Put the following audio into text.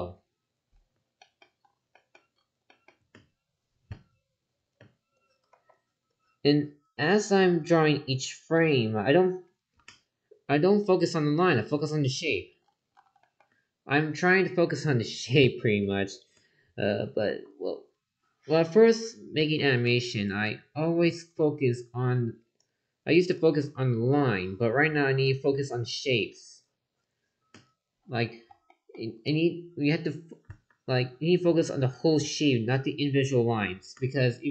And as I'm drawing each frame, I don't focus on the line, I focus on the shape. I'm trying to focus on the shape pretty much. But at first making animation, I used to focus on the line, but right now I need to focus on shapes. Like, you need to focus on the whole shape, not the individual lines, because